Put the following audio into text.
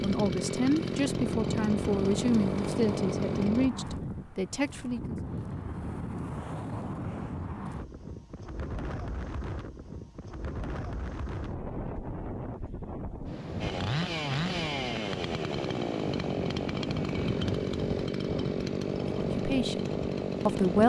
On August 10, just before time for resuming hostilities had been reached, they tactfully occupation of the